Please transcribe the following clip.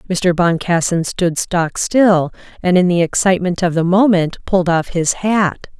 Mr. Boncassen stood stock still, and in the excitement of the moment pulled off his hat.